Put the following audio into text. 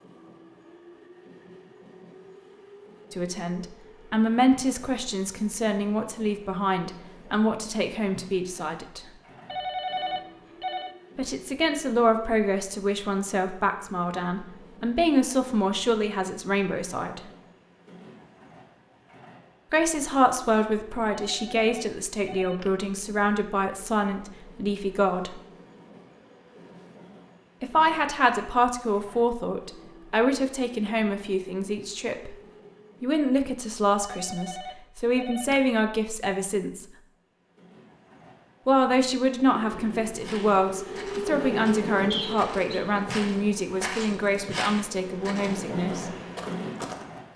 to attend, and momentous questions concerning what to leave behind and what to take home to be decided. But it's against the law of progress to wish oneself back, smiled Anne, and being a sophomore surely has its rainbow side. Grace's heart swelled with pride as she gazed at the stately old building surrounded by its silent, leafy guard. If I had had a particle of forethought, I would have taken home a few things each trip. You wouldn't look at us last Christmas, so we've been saving our gifts ever since. Well, though she would not have confessed it for worlds, the throbbing undercurrent of heartbreak that ran through the music was filling Grace with unmistakable homesickness.